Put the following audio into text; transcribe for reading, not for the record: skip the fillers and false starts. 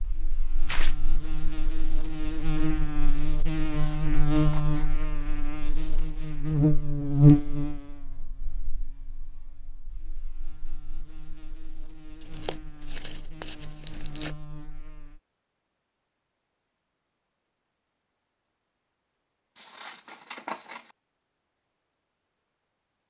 (no speech)